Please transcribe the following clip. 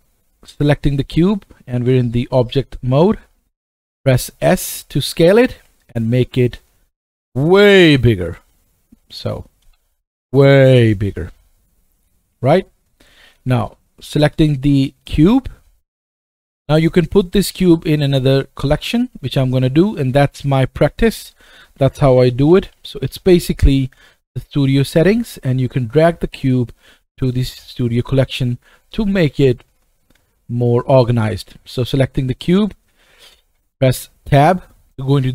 selecting the cube, and we're in the object mode. Press S to scale it and make it way bigger. So way bigger, right? Now selecting the cube. Now you can put this cube in another collection, which I'm going to do, and that's my practice. That's how I do it. So it's basically the studio settings, and you can drag the cube to this studio collection to make it more organized. So selecting the cube, press tab to go into